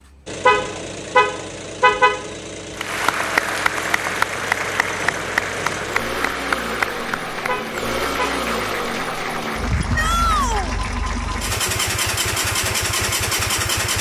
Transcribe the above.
(no speech)